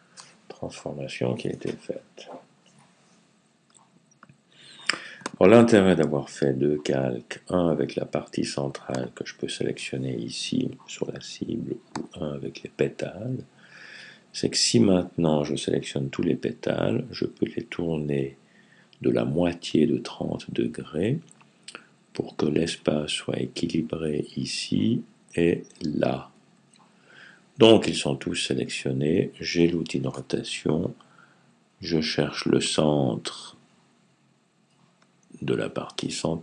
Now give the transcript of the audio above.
transformation qui a été faite. Alors l'intérêt d'avoir fait deux calques, un avec la partie centrale que je peux sélectionner ici sur la cible, ou un avec les pétales, c'est que si maintenant je sélectionne tous les pétales, je peux les tourner de la moitié de 30 degrés pour que l'espace soit équilibré ici et là. Donc ils sont tous sélectionnés, j'ai l'outil de rotation, je cherche le centre de la partie centrale.